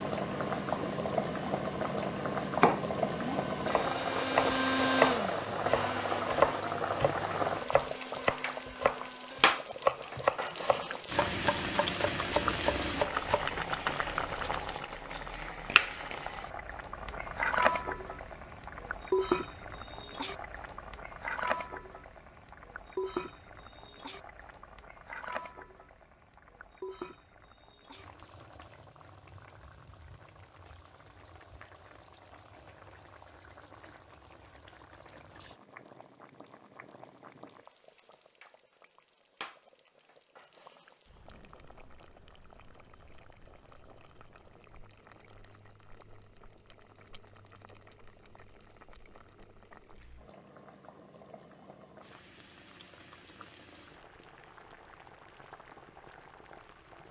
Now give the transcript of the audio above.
(no speech)